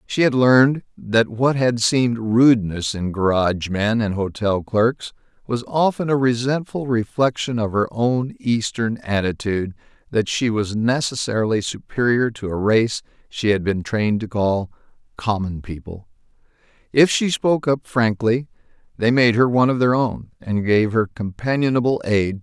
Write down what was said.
She had learned that what had seemed rudeness in garage men and hotel clerks was often a resentful reflection of her own Eastern attitude that she was necessarily superior to a race she had been trained to call common people. If she spoke up frankly, they made her one of their own and gave her companionable aid